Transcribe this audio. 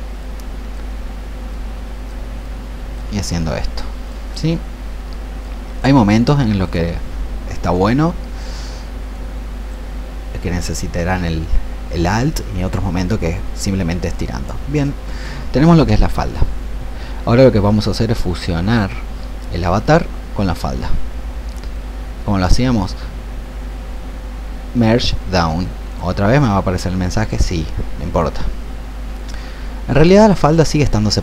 y haciendo esto, ¿sí? Hay momentos en los que está bueno, que necesitarán el alt, y otros momentos que simplemente estirando. Bien, tenemos lo que es la falda. Ahora lo que vamos a hacer es fusionar el avatar con la falda. Como lo hacíamos, merge down. Otra vez me va a aparecer el mensaje, sí, no importa. En realidad la falda sigue estando separada.